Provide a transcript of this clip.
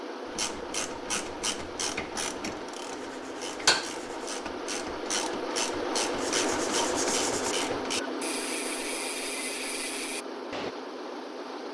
(no speech)